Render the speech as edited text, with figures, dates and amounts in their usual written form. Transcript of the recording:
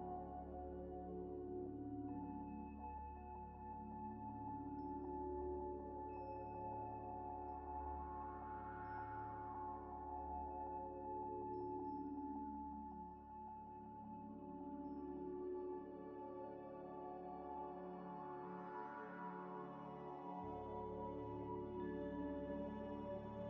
(no speech)